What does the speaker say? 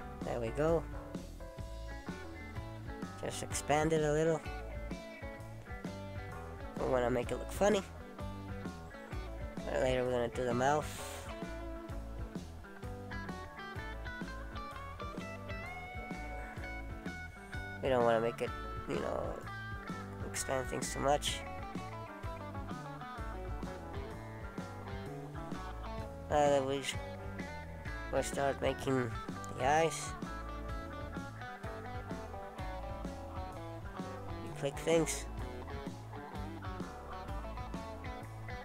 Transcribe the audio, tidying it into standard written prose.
There we go. Just expand it a little. We want to make it look funny. Later we're going to do the mouth. We don't want to make it, you know, expand things too much. Then we'll start making the eyes. You click things.